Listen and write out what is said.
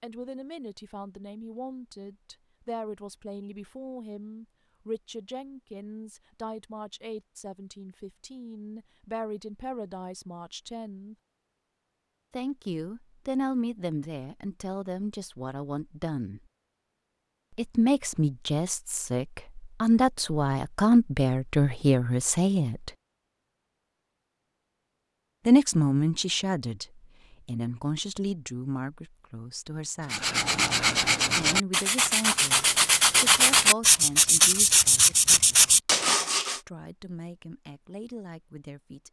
and within a minute he found the name he wanted. There it was plainly before him. Richard Jenkins, died March 8, 1715, buried in Paradise March 10. Thank you. Then I'll meet them there and tell them just what I want done. It makes me just sick, and that's why I can't bear to hear her say it. The next moment she shuddered and unconsciously drew Margaret close to her side. Then, with a resigned face, she thrust both hands into his private pockets, tried to make him act ladylike with their feet